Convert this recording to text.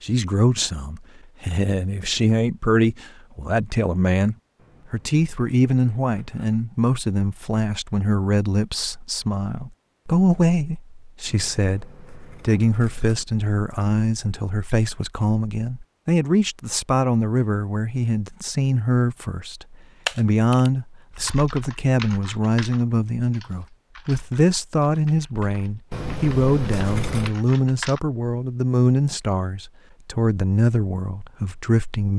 She's growed some, and if she ain't pretty, well, I'd tell a man. Her teeth were even and white, and most of them flashed when her red lips smiled. "Go away," she said, digging her fist into her eyes until her face was calm again. They had reached the spot on the river where he had seen her first, and beyond, the smoke of the cabin was rising above the undergrowth. With this thought in his brain, he rode down from the luminous upper world of the moon and stars toward the nether world of drifting